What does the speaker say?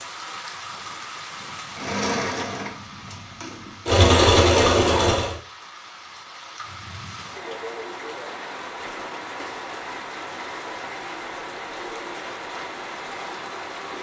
(no speech)